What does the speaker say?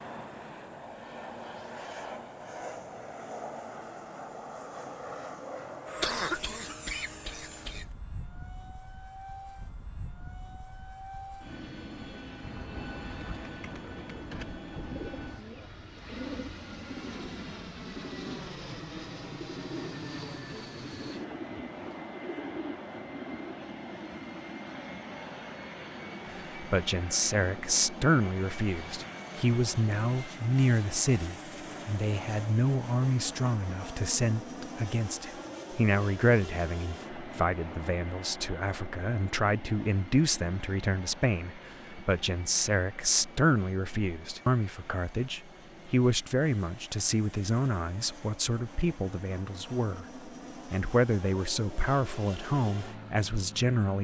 But Genseric sternly refused. He was now near the city, and they had no army strong enough to send against him. He now regretted having invited the Vandals to Africa and tried to induce them to return to Spain, but Genseric sternly refused. Army for Carthage, he wished very much to see with his own eyes what sort of people the Vandals were, and whether they were so powerful at home as was generally